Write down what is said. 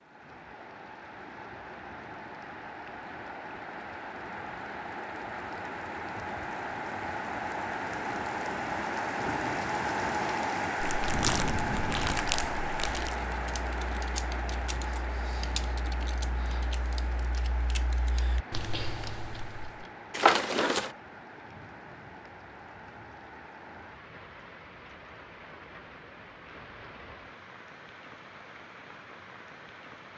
(no speech)